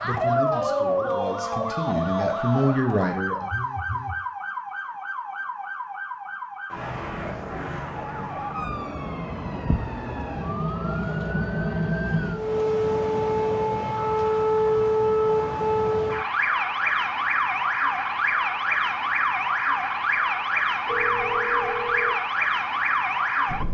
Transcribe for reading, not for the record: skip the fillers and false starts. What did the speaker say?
The familiar score was continued in that familiar writer.